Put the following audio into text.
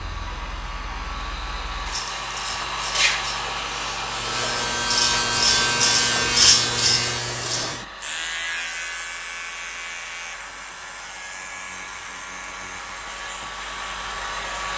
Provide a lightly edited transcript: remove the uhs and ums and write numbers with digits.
(no speech)